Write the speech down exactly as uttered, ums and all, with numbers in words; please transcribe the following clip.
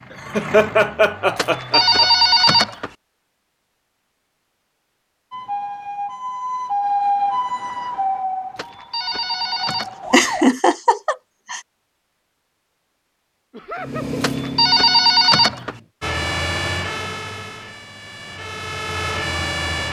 (no speech)